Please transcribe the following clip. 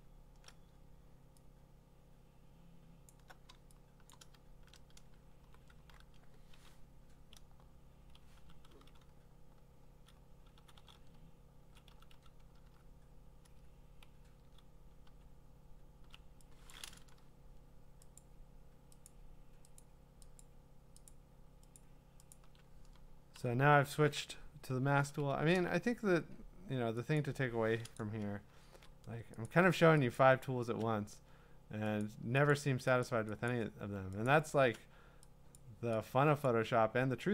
So now I've switched to the mask tool. I mean, I think that, you know, the thing to take away from here, like, I'm kind of showing you 5 tools at once and never seem satisfied with any of them. And that's like the fun of Photoshop and the truth